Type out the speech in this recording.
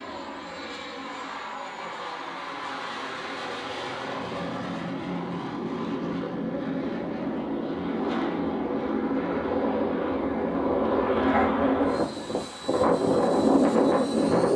(no speech)